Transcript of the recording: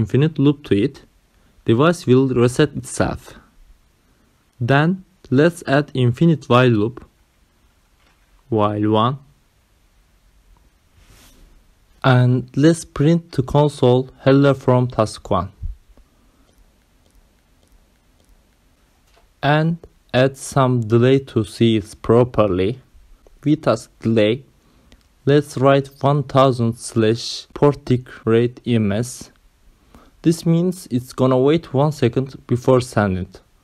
infinite loop to it, device will reset itself. Then let's add infinite while loop, while 1, and let's print to console hello from task 1, and add some delay to see it properly. vtask delay, let's write 1000/port tick rate EMS. This means it's gonna wait 1 second before sending it.